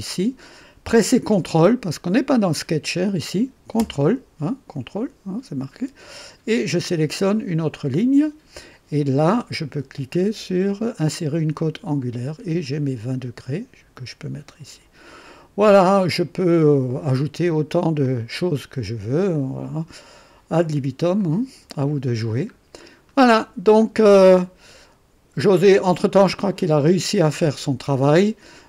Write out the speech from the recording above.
ici. Pressez CTRL, parce qu'on n'est pas dans Sketcher ici. CTRL, c'est marqué. Et je sélectionne une autre ligne. Et là, je peux cliquer sur insérer une côte angulaire. Et j'ai mes 20 degrés que je peux mettre ici. Voilà, je peux ajouter autant de choses que je veux. Voilà. Ad libitum, à vous de jouer. Voilà, donc José, entre-temps, je crois qu'il a réussi à faire son travail.